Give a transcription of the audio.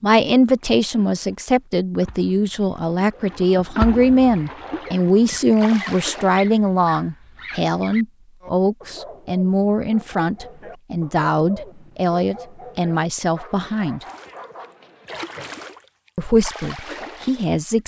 My invitation was accepted with the usual alacrity of hungry men, and we soon were striding along, Helen, Oakes, and Moore in front, and Dowd, Elliott, and myself behind. I whispered, "He has